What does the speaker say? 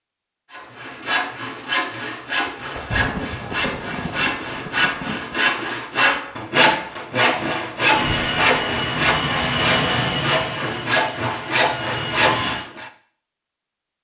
(no speech)